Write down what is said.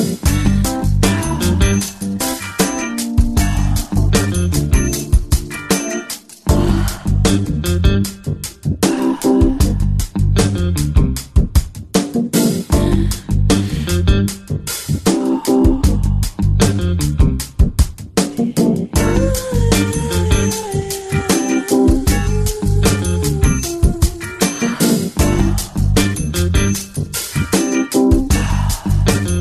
(no speech)